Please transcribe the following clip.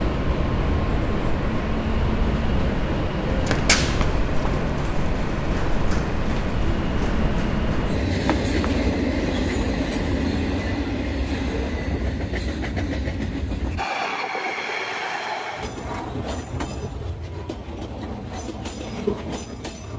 (no speech)